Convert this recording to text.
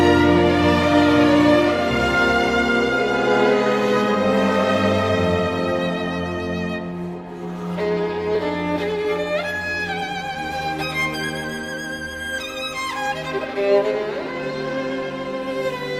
(no speech)